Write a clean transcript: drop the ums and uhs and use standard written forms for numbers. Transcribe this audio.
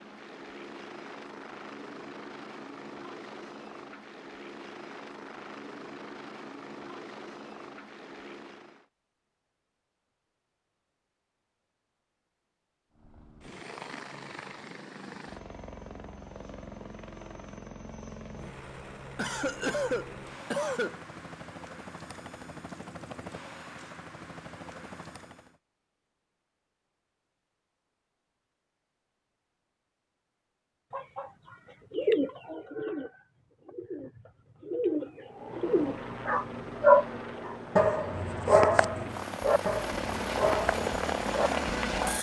(no speech)